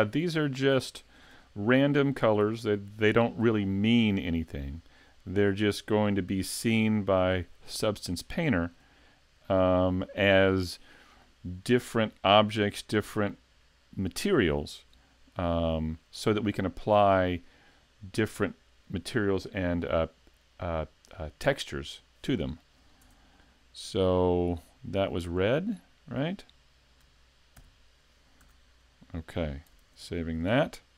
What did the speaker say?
These are just random colors that they don't really mean anything. They're just going to be seen by Substance Painter as different objects, different materials, so that we can apply different materials and textures to them. So that was red, right? Okay, saving that.